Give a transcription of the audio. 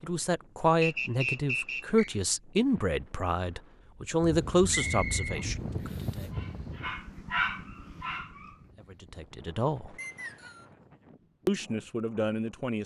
It was that quiet, negative, courteous, inbred pride which only the closest observation could detect. Never detected at all. Evolutionists would have done in the 20th